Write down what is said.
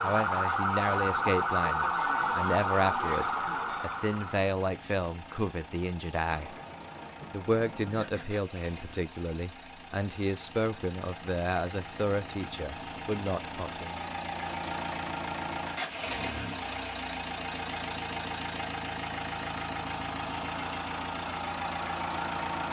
However, he narrowly escaped blindness, and ever afterward, a thin veil-like film covered the injured eye. The work did not appeal to him particularly, and he is spoken of there as a thorough teacher, but not popular.